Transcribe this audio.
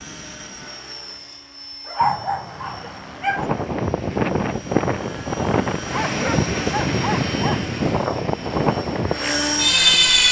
(no speech)